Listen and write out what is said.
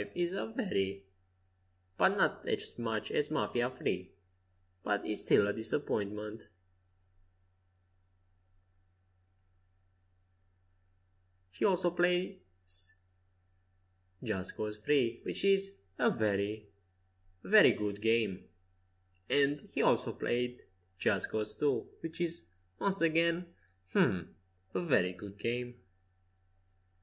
is a very, but not as much as Mafia 3, but it's still a disappointment. He also plays Just Cause 3, which is a very good game. And he also played Just Cause 2, which is once again, a very good game.